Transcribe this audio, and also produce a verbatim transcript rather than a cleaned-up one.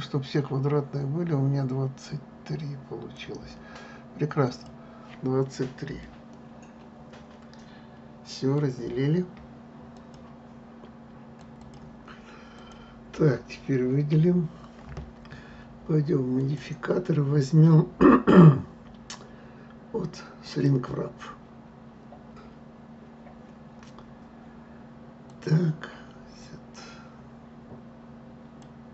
Чтобы все квадратные были, у меня двадцать три получилось. Прекрасно. двадцать три. Все, разделили. Так, теперь выделим. Пойдем в модификатор и возьмем от Shrink Wrap. Так.